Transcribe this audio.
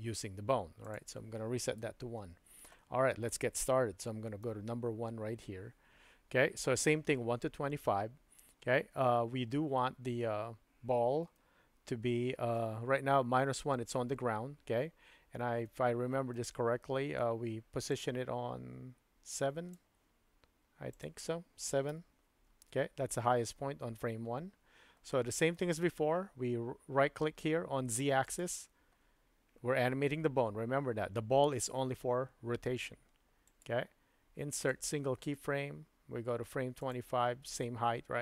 using the bone. All right, so I'm going to reset that to 1. All right, let's get started. So I'm going to go to number 1 right here. Okay, so same thing, 1 to 25. Okay, we do want the ball to be right now -1. It's on the ground. Okay, and if I remember this correctly, we position it on 7. I think so, 7. Okay, that's the highest point on frame 1. So the same thing as before. We right-click here on Z-axis. We're animating the bone. Remember that the ball is only for rotation. Okay, insert single keyframe. We go to frame 25, same height, right?